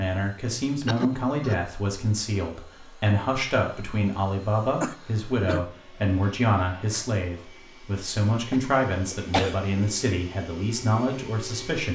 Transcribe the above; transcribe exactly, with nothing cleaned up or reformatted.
manner, Kasim's melancholy death was concealed and hushed up between Ali Baba, his widow, and Morgiana, his slave, with so much contrivance that nobody in the city had the least knowledge or suspicion